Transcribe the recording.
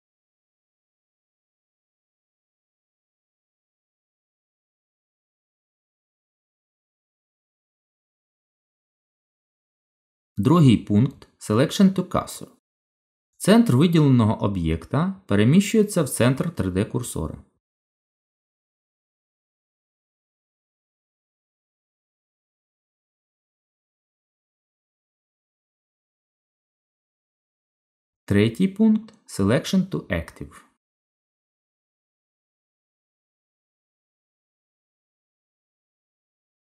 Другий пункт Selection to Cursor. Центр виділеного об'єкта переміщується в центр 3D-курсора. Третій пункт Selection to Active.